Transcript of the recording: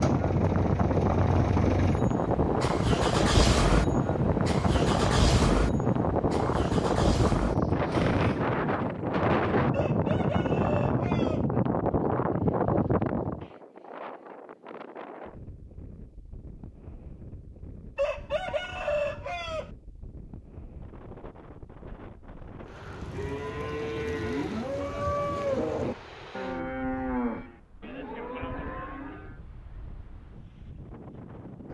(no speech)